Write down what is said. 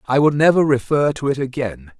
I will never refer to it again.